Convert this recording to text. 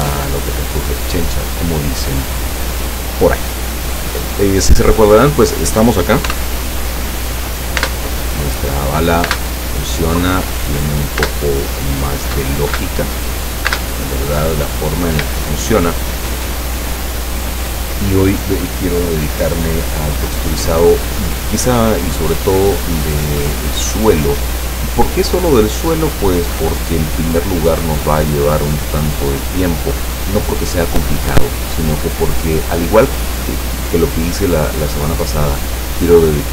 lo que recoge chencha, como dicen por ahí. Si se recordarán, pues estamos acá. Nuestra bala funciona, tiene un poco más de lógica, en verdad, la forma en la que funciona. Y hoy quiero dedicarme al texturizado, quizá y sobre todo del suelo. ¿Por qué solo del suelo? Pues porque en primer lugar nos va a llevar un tanto de tiempo, no porque sea complicado, sino que porque, al igual que lo que hice la semana pasada, quiero dedicar